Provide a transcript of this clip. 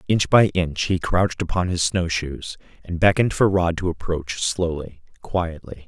Inch by inch, he crouched upon his snowshoes and beckoned for Rod to approach slowly, quietly.